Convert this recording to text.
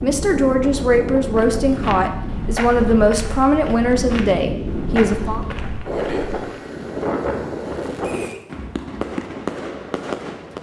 Mr. George's Raper's Roasting Hot is one of the most prominent winners of the day. He is a father.